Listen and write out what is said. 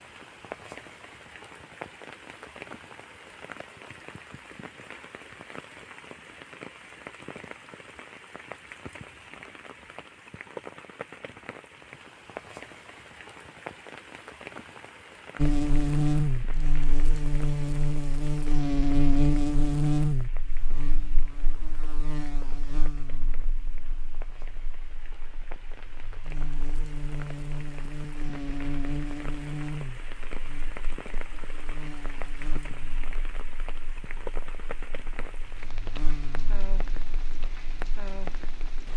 (no speech)